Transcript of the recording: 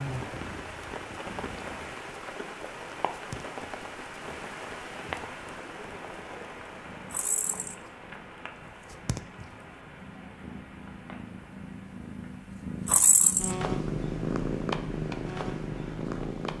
(no speech)